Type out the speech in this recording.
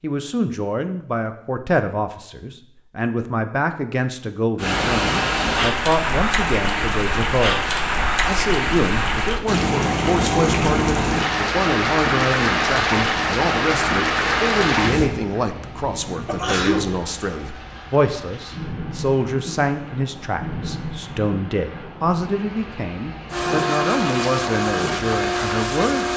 He was soon joined by a quartet of officers, and with my back against a golden throne, I fought once again for Bridger-Culls. I say again, if it weren't for the horseflesh part of it, the fun and hard riding and tracking and all the rest of it, there wouldn't be anything like the crosswork that there is in Australia. Voiceless, the soldier sank in his tracks, stone dead. Positive he became, but not only was there no assurance in her words,